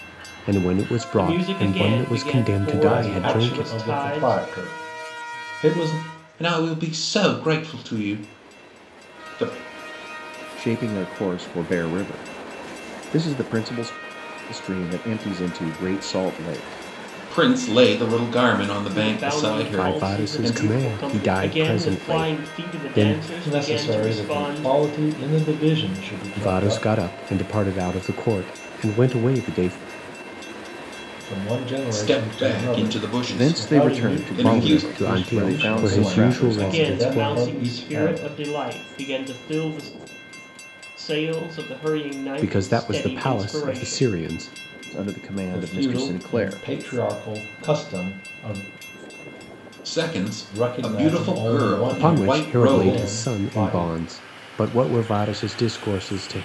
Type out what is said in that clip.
And when it was brought, and one that was condemned to die had drank it. And I will be so grateful to you. Shaping their course for Bear River. This is the principal stream that empties into Great Salt Lake. Prince laid the little garment on the bank beside her. By Varus's command, he died presently. Then it is necessary that the equality in the division should be Varus got up and departed out of the court, and went away the day from one generation stepped back into the bushes. Thence they returned to Antioch, where his usual residence was. The spirit of delight began to fill the sails of the hurrying night, because that was the palace of the Syrians, under the command of Mr. Sinclair. Patriarchal custom of seconds, a beautiful girl upon which Herod laid his son in bonds. But what were Varus's discourses to